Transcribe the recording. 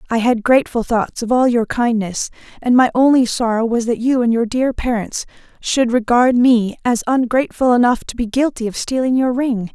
I had grateful thoughts of all your kindness, and my only sorrow was that you and your dear parents should regard me as ungrateful enough to be guilty of stealing your ring.